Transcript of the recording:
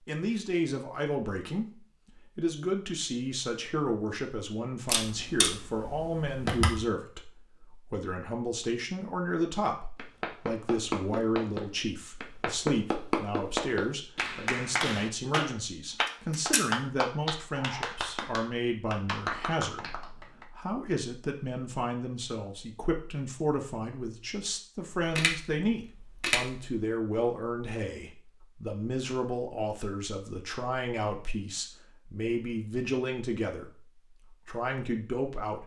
In these days of idol breaking, it is good to see such hero worship as one finds here for all men who deserve it, whether in humble station or near the top, like this wiry little chief, asleep, now upstairs, against the night's emergencies. Considering that most friendships are made by mere hazard, how is it that men find themselves equipped and fortified with just the friends they need? Unto their well-earned hay, the miserable authors of the trying out piece may be vigiling together, trying to dope out